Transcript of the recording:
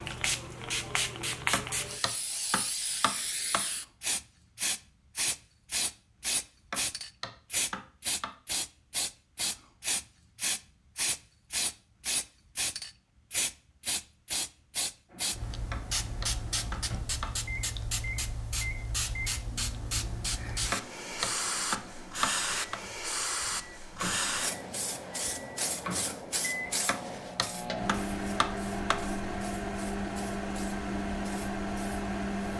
(no speech)